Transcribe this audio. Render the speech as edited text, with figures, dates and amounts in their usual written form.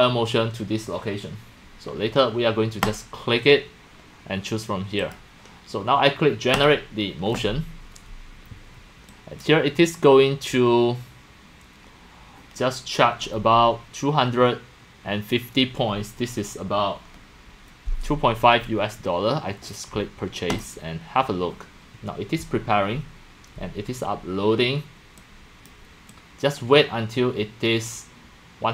motion to this location. So later we are going to just click it and choose from here. So now I click generate the motion, and here it is going to just charge about 250 points. This is about $2.5 US. I just click purchase and have a look. Now it is preparing and it is uploading. Just wait until it is